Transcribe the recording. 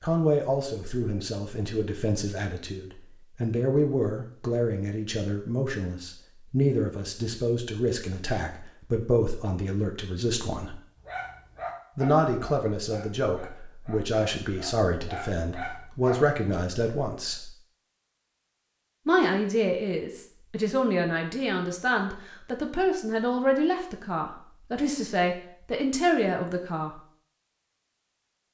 Conway also threw himself into a defensive attitude, and there we were, glaring at each other, motionless, neither of us disposed to risk an attack, but both on the alert to resist one. The naughty cleverness of the joke, which I should be sorry to defend, was recognized at once. My idea is, it is only an idea, understand, that the person had already left the car. That is to say, the interior of the car.